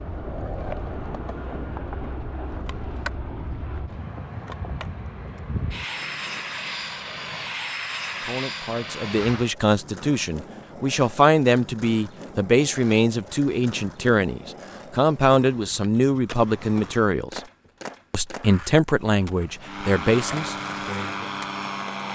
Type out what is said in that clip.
Component parts of the English Constitution, we shall find them to be the base remains of two ancient tyrannies, compounded with some new republican materials. In temperate language, their baseness